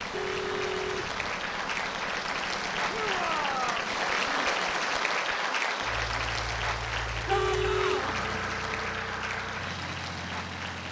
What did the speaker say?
Come on.